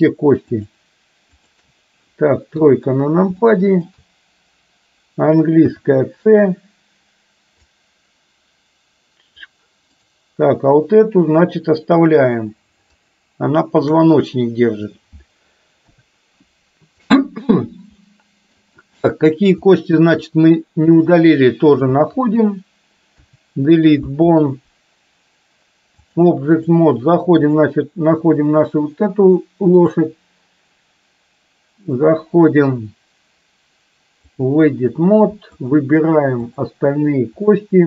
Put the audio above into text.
все кости. Так, тройка на нампаде. Английская С. Так, а вот эту, значит, оставляем. Она позвоночник держит. Так, какие кости, значит, мы не удалили, тоже находим. Delete bone. Object mode. Заходим, значит, находим нашу вот эту лошадь. Заходим в Edit Mode. Выбираем остальные кости.